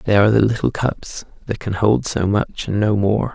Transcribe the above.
They are the little cups that can hold so much and no more.